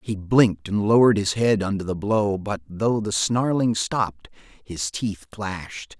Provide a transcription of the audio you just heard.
He blinked and lowered his head under the blow, but though the snarling stopped, his teeth flashed.